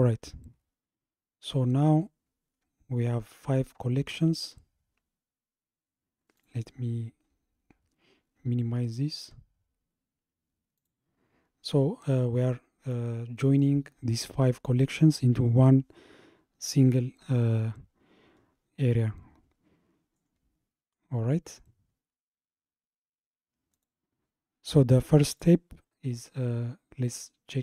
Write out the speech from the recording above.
Right, so now we have 5 collections. Let me minimize this. So we are joining these 5 collections into one single area. All right, so the first step is let's check